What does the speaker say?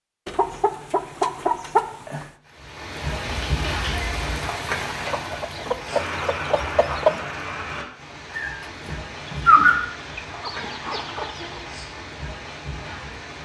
(no speech)